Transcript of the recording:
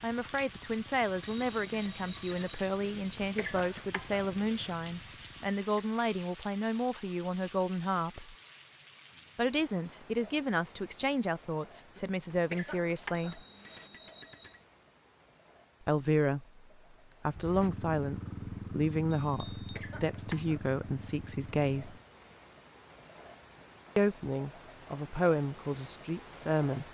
I am afraid the twin sailors will never again come to you in the pearly, enchanted boat with a sail of moonshine, and the golden lady will play no more for you on her golden harp." "But it isn't. It is given us to exchange our thoughts," said Mrs. Irving seriously. Elvira, after long silence, leaving the harp, steps to Hugo and seeks his gaze. The opening of a poem called A Street Sermon